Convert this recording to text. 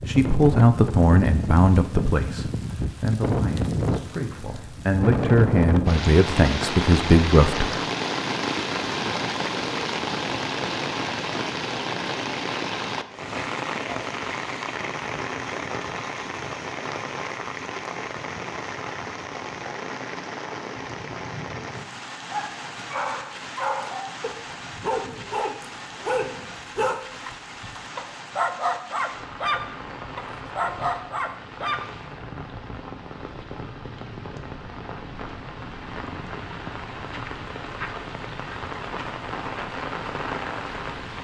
She pulled out the thorn and bound up the place. And the lion was grateful and licked her hand by way of thanks with his big rough tongue.